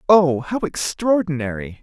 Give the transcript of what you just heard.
Oh, how extraordinary!